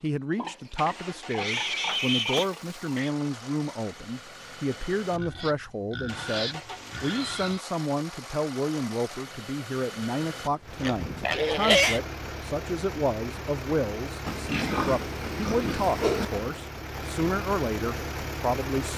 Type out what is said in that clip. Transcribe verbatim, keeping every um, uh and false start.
He had reached the top of the stairs when the door of Mister Manley's room opened. He appeared on the threshold and said, "Will you send someone to tell William Roper to be here at nine o'clock tonight?" Conflict, such as it was, of wills ceased abruptly. He would talk, of course, sooner or later, probably